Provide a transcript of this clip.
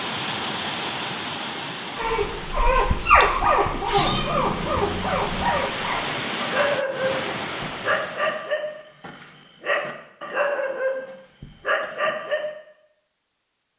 (no speech)